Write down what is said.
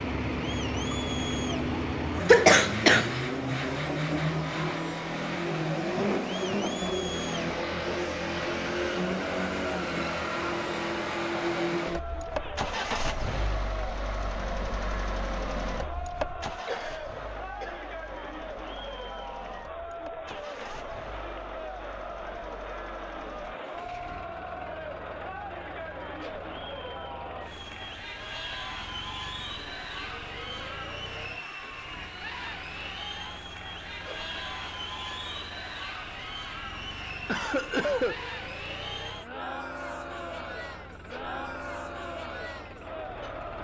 (no speech)